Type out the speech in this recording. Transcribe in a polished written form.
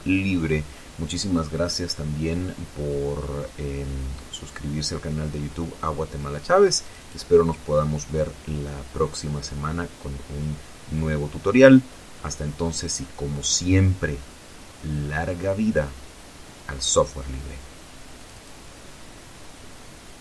libre. Muchísimas gracias también por suscribirse al canal de YouTube a Guatemala Chávez. Espero nos podamos ver la próxima semana con un nuevo tutorial. Hasta entonces, y como siempre, larga vida al software libre.